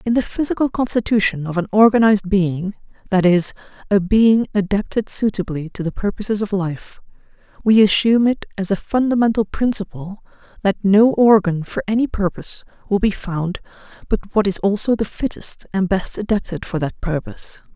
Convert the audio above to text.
In the physical constitution of an organized being, that is, a being adapted suitably to the purposes of life, we assume it as a fundamental principle that no organ for any purpose will be found but what is also the fittest and best adapted for that purpose.